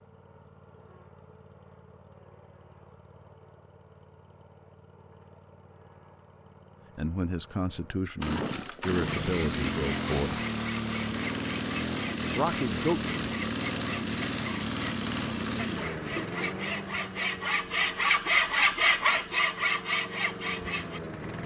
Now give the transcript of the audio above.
And when his constitutional irritability broke forth, "Rocky's goat."